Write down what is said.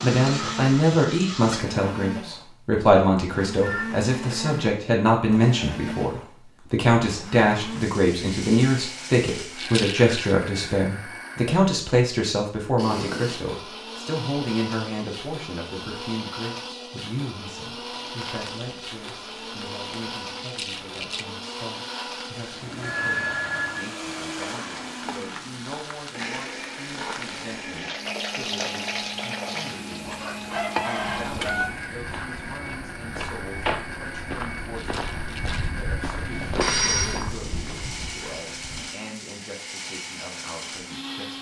"Madame, I never eat muscatel grapes," replied Monte Cristo, as if the subject had not been mentioned before. The Countess dashed the grapes into the nearest thicket with a gesture of despair. The Countess placed herself before Monte Cristo, still holding in her hand a portion of the perfumed grapes. "But you," he said, "with that light dress and without anything heavy for that same spot, perhaps you might go no more than one and in justification of our present